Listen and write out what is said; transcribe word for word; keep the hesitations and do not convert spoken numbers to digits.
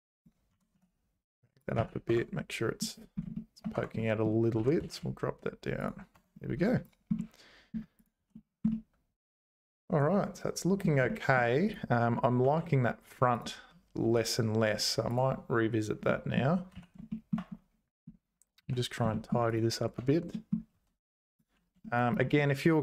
That up a bit, make sure it's, it's poking out a little bit. So we'll drop that down. There we go. All right, so it's looking okay. Um, I'm liking that front less and less, so I might revisit that now. Just try and tidy this up a bit. Um, again, if you're